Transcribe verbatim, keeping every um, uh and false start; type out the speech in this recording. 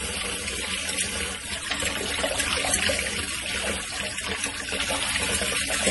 (no speech)